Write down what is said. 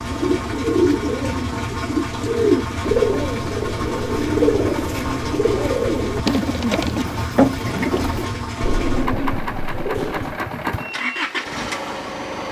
(no speech)